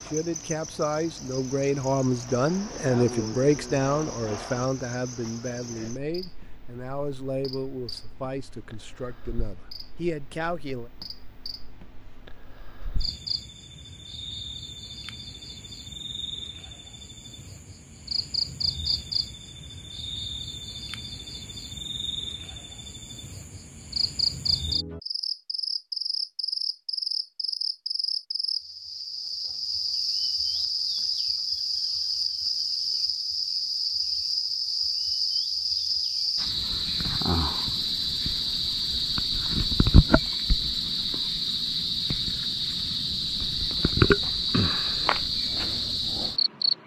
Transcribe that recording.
Should it capsize, no great harm is done, and if it breaks down or is found to have been badly made, an hour's labor will suffice to construct another. He had calculated.